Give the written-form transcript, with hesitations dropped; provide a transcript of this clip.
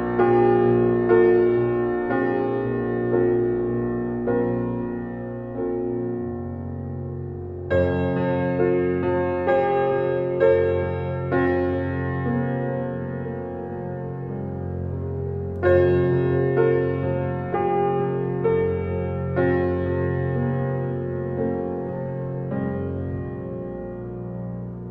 (no speech)